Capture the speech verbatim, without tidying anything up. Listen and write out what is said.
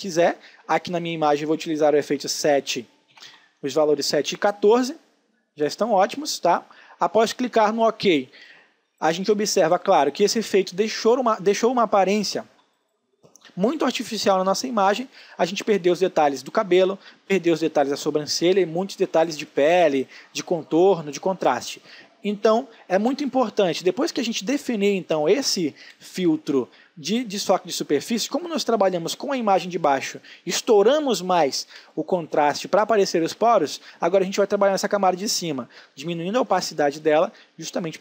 quiser. Aqui na minha imagem eu vou utilizar o efeito sete, os valores sete e quatorze, já estão ótimos, tá? Após clicar no OK, a gente observa, claro, que esse efeito deixou uma, deixou uma aparência muito artificial na nossa imagem. A gente perdeu os detalhes do cabelo, perdeu os detalhes da sobrancelha e muitos detalhes de pele, de contorno, de contraste. Então, é muito importante, depois que a gente definir então esse filtro de desfoque de superfície, como nós trabalhamos com a imagem de baixo, estouramos mais o contraste para aparecer os poros, agora a gente vai trabalhar nessa camada de cima, diminuindo a opacidade dela, justamente